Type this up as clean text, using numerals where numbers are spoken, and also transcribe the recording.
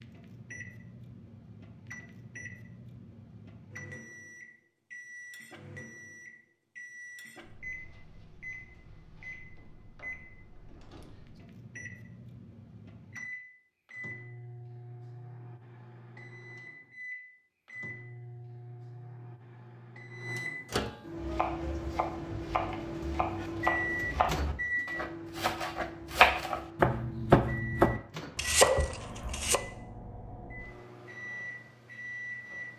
(no speech)